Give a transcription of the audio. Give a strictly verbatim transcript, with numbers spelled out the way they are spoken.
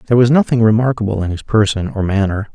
There was nothing remarkable in his person or manner,